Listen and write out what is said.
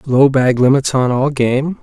Low bag limits on all game.